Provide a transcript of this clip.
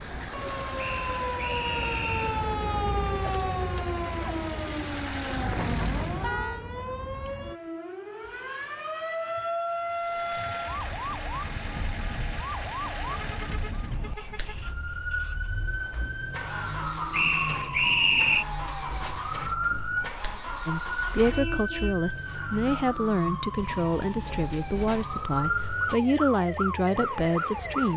And the agriculturalists may have learned to control and distribute the water supply by utilizing dried up beds of streams.